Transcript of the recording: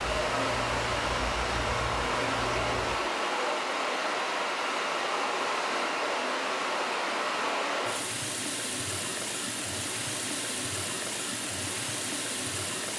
(no speech)